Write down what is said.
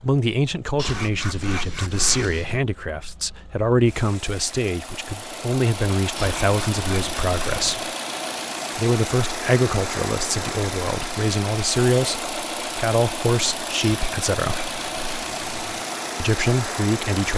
Among the ancient cultured nations of Egypt and Assyria, handicrafts had already come to a stage which could only have been reached by thousands of years of progress. They were the first agriculturalists of the Old World, raising all the cereals, cattle, horse, sheep, etc. Egyptian, Greek, and Etruscan